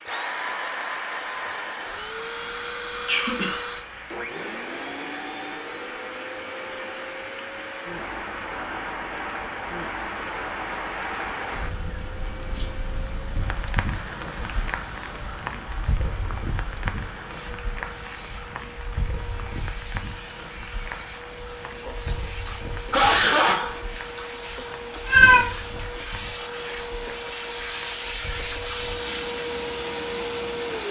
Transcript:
(no speech)